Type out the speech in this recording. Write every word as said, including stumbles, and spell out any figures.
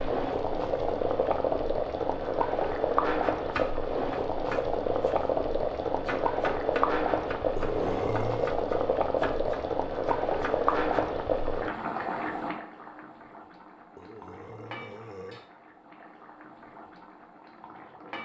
(no speech)